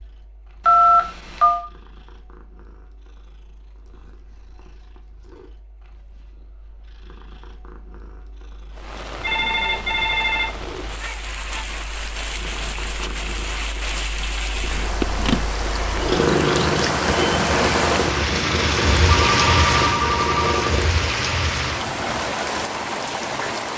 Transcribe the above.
(no speech)